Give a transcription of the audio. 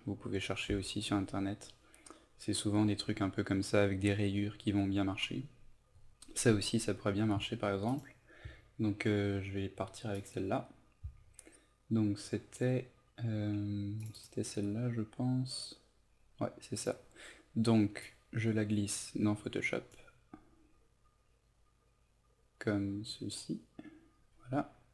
Vous pouvez chercher aussi sur internet. C'est souvent des trucs un peu comme ça avec des rayures qui vont bien marcher. Ça aussi, ça pourrait bien marcher par exemple. Donc je vais partir avec celle-là. Donc c'était celle-là je pense. Ouais, c'est ça. Donc je la glisse dans Photoshop. Comme ceci. Voilà.